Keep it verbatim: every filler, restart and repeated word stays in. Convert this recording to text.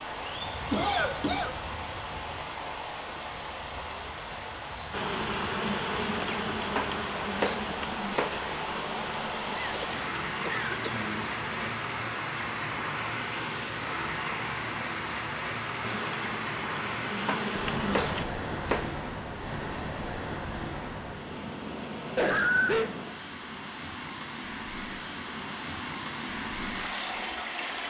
(no speech)